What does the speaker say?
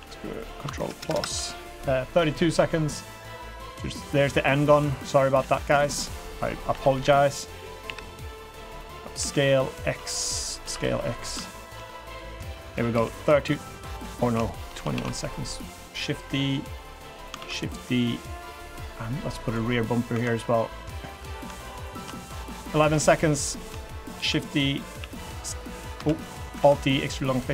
Let's go Control plus. 32 seconds. There's the end gun. Sorry about that, guys. I apologize. Scale X. Scale X. There we go. 30. Oh no. 21 seconds. Shift D. Shift D. And let's put a rear bumper here as well. 11 seconds. Shift D. Oh, Alt D. Extra long.